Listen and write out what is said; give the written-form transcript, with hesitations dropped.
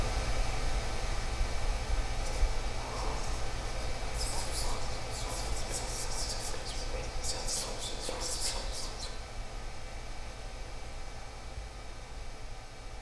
(no speech)